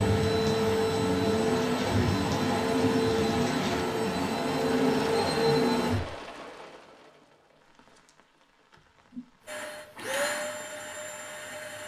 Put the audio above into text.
(no speech)